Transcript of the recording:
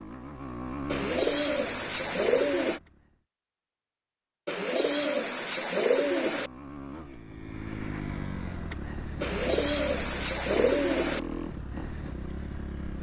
(no speech)